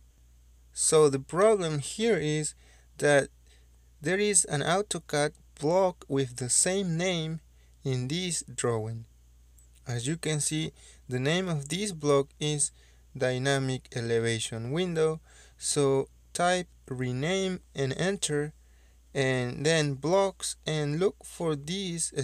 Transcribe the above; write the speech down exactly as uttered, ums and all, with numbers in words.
So the problem here is that there is an AutoCAD block with the same name in this drawing. As you can see, the name of this block is Dynamic Elevation Window, so type rename and enter, and then blocks, and look for this